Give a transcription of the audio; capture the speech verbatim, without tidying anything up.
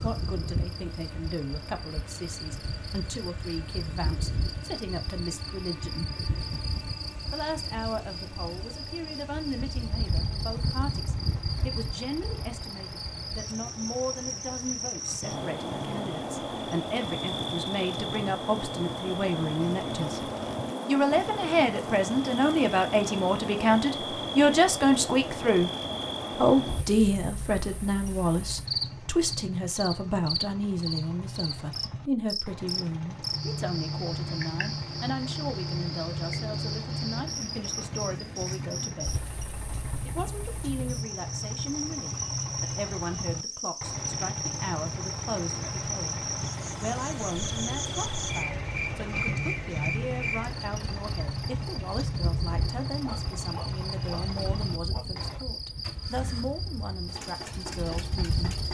What good do they think they can do, a couple of sissies and two or three kid vamps setting up to lisp religion? The last hour of the poll was a period of unremitting labour for both parties. It was generally estimated that not more than a dozen votes separated the candidates, and every effort was made to bring up obstinately wavering electors. You're eleven ahead at present, and only about eighty more to be counted. You're just going to squeak through. Oh dear, fretted Nan Wallace, twisting herself about uneasily on the sofa in her pretty room. It's only quarter to nine, and I'm sure we can indulge ourselves a little tonight and finish the story before we go to bed. It wasn't a feeling of relaxation and relief that everyone heard the clocks strike the hour for the close of the poll. Well, I won't, and that's clock's bad, so you can put the idea right out of your head. If the Wallace girls liked her, there must be something in the girl more than was at first thought. Thus, more than one of Miss Braxton's girls proved